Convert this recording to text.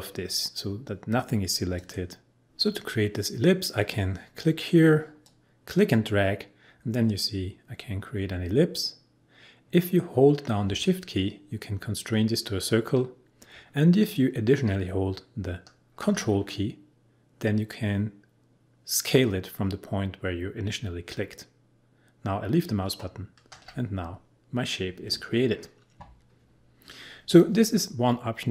of this so that nothing is selected. So to create this ellipse, I can click here, click and drag, and then you see I can create an ellipse. If you hold down the Shift key, you can constrain this to a circle. And if you additionally hold the Control key, then you can scale it from the point where you initially clicked. Now I leave the mouse button, and now my shape is created. So this is one option